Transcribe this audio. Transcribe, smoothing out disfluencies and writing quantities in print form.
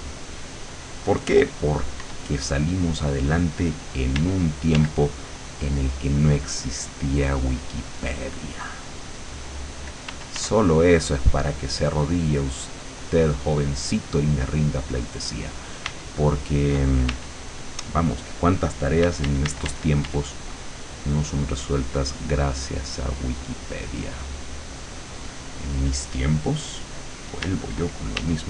¿Por qué? Porque salimos adelante en un tiempo en el que no existía Wikipedia. Solo eso es para que se arrodille usted, jovencito, y me rinda pleitesía. Porque, vamos, cuántas tareas en estos tiempos no son resueltas gracias a Wikipedia. En mis tiempos, vuelvo yo con lo mismo.